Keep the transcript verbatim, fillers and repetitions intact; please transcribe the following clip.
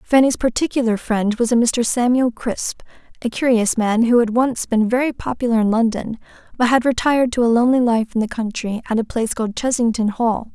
Fanny's particular friend was a Mister Samuel Crisp, a curious man who had once been very popular in London, but had retired to a lonely life in the country at a place called Chessington Hall.